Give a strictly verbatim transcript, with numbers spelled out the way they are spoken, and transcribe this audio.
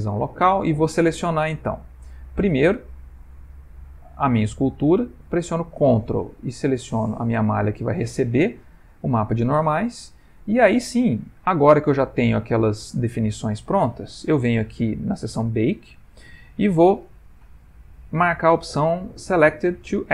local e vou selecionar então. Primeiro, a minha escultura, pressiono control e seleciono a minha malha que vai receber o mapa de normais. E aí sim, agora que eu já tenho aquelas definições prontas, eu venho aqui na seção Bake e vou marcar a opção Selected to